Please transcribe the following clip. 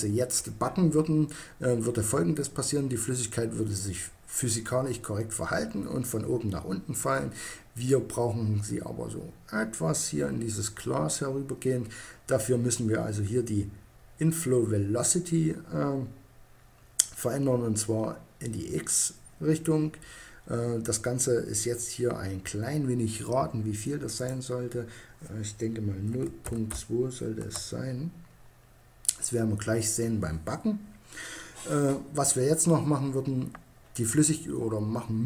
jetzt gebacken würden, würde Folgendes passieren: Die Flüssigkeit würde sich physikalisch korrekt verhalten und von oben nach unten fallen. Wir brauchen sie aber so etwas hier in dieses Glas herübergehend. Dafür müssen wir also hier die Inflow Velocity verändern, und zwar in die X-Richtung. Das Ganze ist jetzt hier ein klein wenig raten, wie viel das sein sollte. Ich denke mal 0,2 sollte es sein. Das werden wir gleich sehen beim Backen. Was wir jetzt noch machen würden, die Flüssigkeit oder machen